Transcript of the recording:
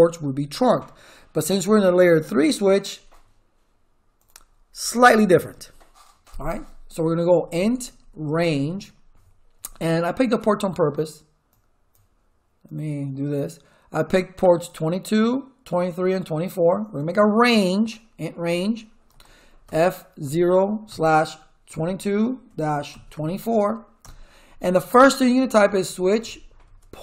ports would be trunked. But since we're in a layer 3 switch, slightly different. All right, so we're gonna go int range, and I picked the ports on purpose. Let me do this. I picked ports 22, 23, and 24. We're gonna make a range, int range, F0/22-24. And the first thing you're gonna type is switch